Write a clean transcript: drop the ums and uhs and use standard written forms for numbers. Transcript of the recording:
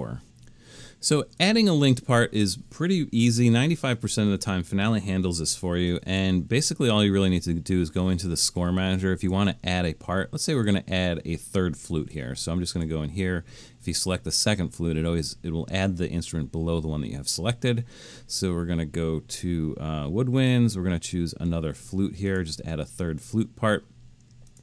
So adding a linked part is pretty easy. 95% of the time, Finale handles this for you. And basically all you really need to do is go into the score manager. If you want to add a part, let's say we're going to add a third flute here. So I'm just going to go in here. If you select the second flute, it will add the instrument below the one that you have selected. So we're going to go to woodwinds. We're going to choose another flute here. Just add a third flute part.